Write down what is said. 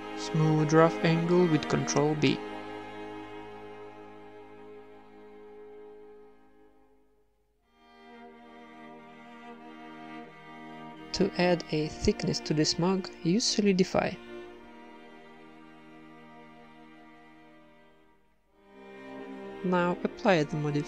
Smooth rough angle with Ctrl B. To add a thickness to this mug, use Solidify. Now apply the modifier.